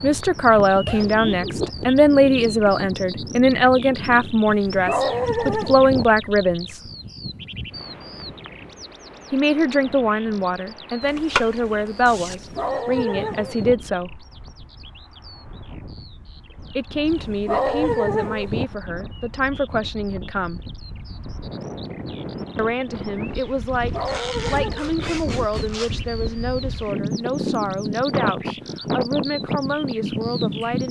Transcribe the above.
Mr. Carlyle came down next, and then Lady Isabel entered, in an elegant half-mourning dress, with flowing black ribbons. He made her drink the wine and water, and then he showed her where the bell was, ringing it as he did so. It came to me that, painful as it might be for her, the time for questioning had come. I ran to him. It was like coming from a world in which there was no disorder, no sorrow, no doubts, a rhythmic, harmonious world of light and